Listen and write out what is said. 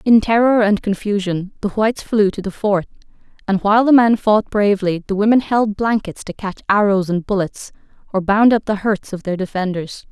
In terror and confusion, the whites flew to the fort, and while the men fought bravely, the women held blankets to catch arrows and bullets, or bound up the hurts of their defenders.